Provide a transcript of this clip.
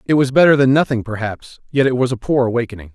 It was better than nothing, perhaps, yet it was a poor awakening.